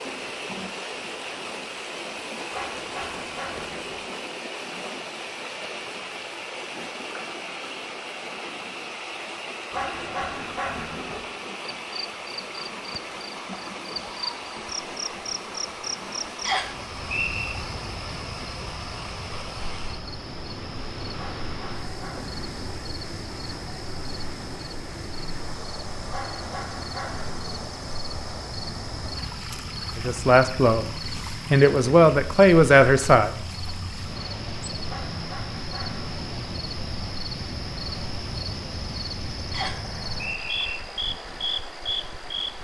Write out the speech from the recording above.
This last blow, and it was well that Clay was at her side.